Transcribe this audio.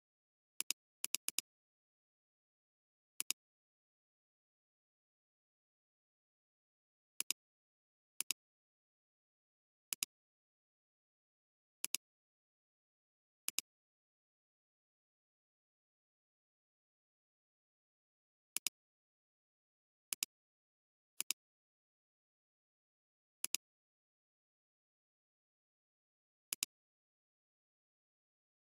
(no speech)